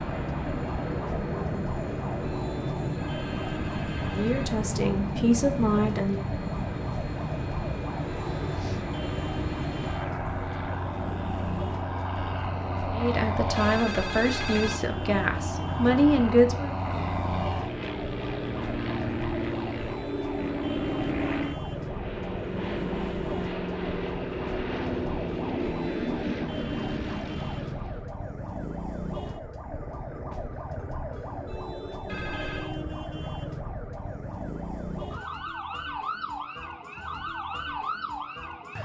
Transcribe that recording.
Ear testing, peace of mind, and made at the time of the first use of gas. Money and goods were